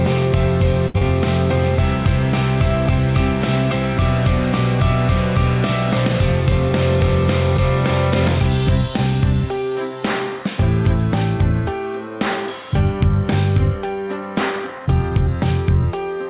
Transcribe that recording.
(no speech)